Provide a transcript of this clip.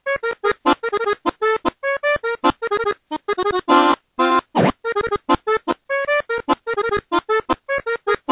(no speech)